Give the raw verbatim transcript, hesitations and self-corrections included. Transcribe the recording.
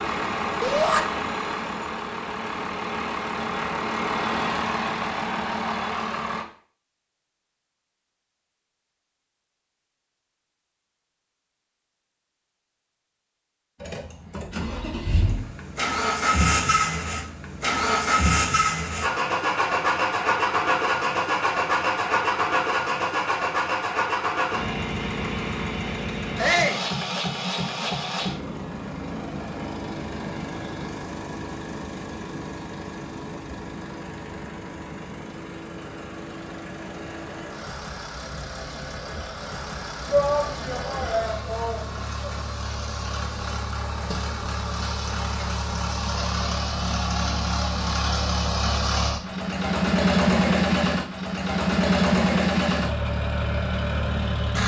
What?